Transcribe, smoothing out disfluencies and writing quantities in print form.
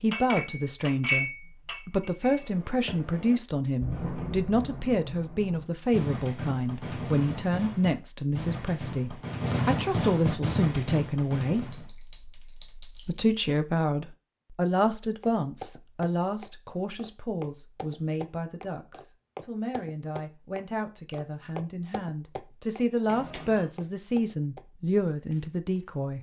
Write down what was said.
He bowed to the stranger, but the first impression produced on him did not appear to have been of the favourable kind when he turned next to Mrs. Presty. "I trust all this will soon be taken away." Bertuccio bowed. A last advance, a last cautious pause, was made by the ducks, till Mary and I went out together, hand in hand, to see the last birds of the season lured into the decoy.